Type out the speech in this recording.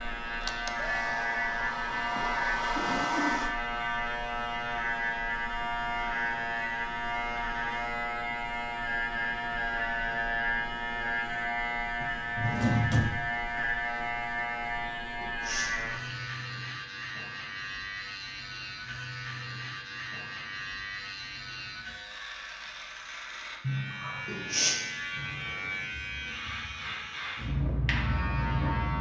(no speech)